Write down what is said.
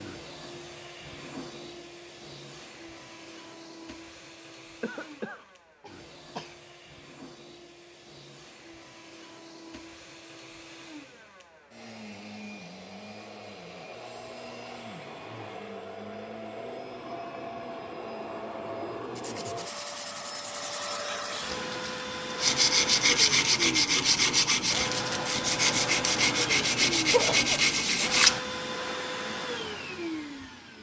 (no speech)